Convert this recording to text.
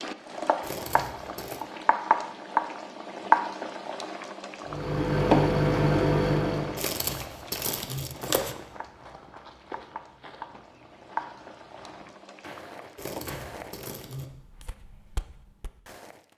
(no speech)